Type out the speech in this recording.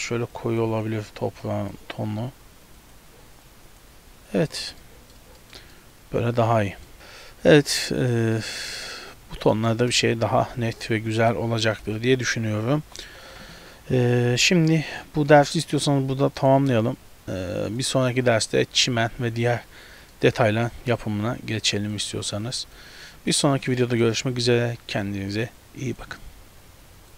Şöyle koyu olabilir toprağın tonu. Evet. Böyle daha iyi. Evet. Bu tonlarda bir şey daha net ve güzel olacaktır diye düşünüyorum. Şimdi bu dersi istiyorsanız burada tamamlayalım. Bir sonraki derste çimen ve diğer detaylı yapımına geçelim istiyorsanız. Bir sonraki videoda görüşmek üzere. Kendinize iyi bakın.